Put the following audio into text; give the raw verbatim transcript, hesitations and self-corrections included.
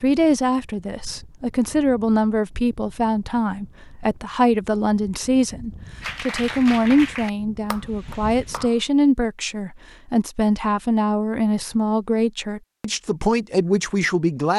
Three days after this, a considerable number of people found time, at the height of the London season, to take a morning train down to a quiet station in Berkshire and spend half an hour in a small grey church. Reached the point at which we shall be glad